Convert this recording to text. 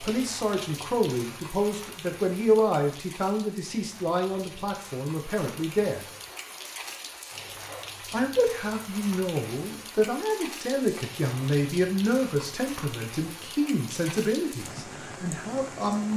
Police Sergeant Crowley deposed that when he arrived he found the deceased lying on the platform apparently dead. I would have you know that I am a delicate young lady of nervous temperament and keen sensibilities, and have a